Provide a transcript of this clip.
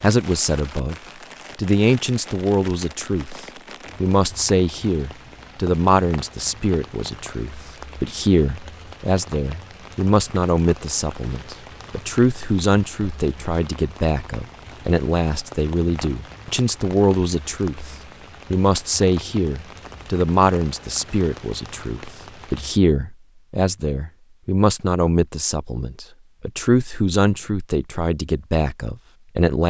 As it was said above, to the ancients the world was a truth. We must say here, to the moderns the spirit was a truth. But here, as there, we must not omit the supplement, a truth whose untruth they tried to get back of, and at last they really do. Ancients the world was a truth. We must say here, to the moderns the spirit was a truth. But here, as there, we must not omit the supplement, a truth whose untruth they tried to get back of, and at last